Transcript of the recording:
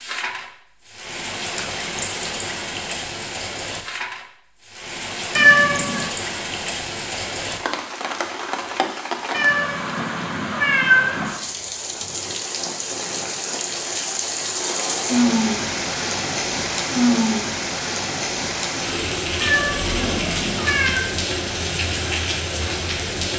(no speech)